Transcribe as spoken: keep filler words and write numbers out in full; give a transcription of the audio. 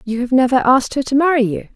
You have never asked her to marry you?